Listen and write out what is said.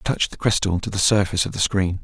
touched the crystal to the surface of the screen.